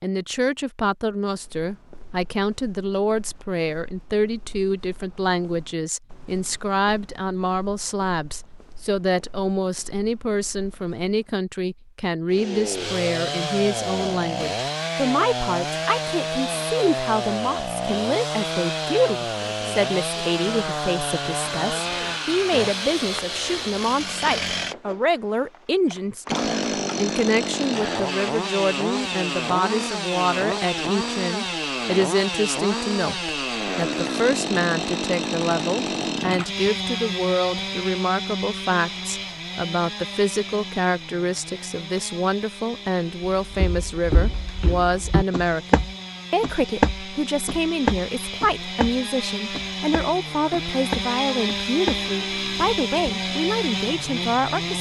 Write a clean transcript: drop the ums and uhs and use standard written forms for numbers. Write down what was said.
In the Church of Pater Noster, I counted the Lord's Prayer in 32 different languages, inscribed on marble slabs, so that almost any person from any country can read this prayer in his own language. For my part, I can't conceive how the moths can live as they do, said Miss Katie with a face of disgust. He made a business of shooting them on sight, a regular Injun style. In connection with the River Jordan and the bodies of water at each end, it is interesting to note that the first man to take the level and give to the world the remarkable facts about the physical characteristics of this wonderful and world-famous river was an American. Anne Cricket, who just came in here, is quite a musician, and her old father plays the violin beautifully. By the way, we might engage him for our orchestra.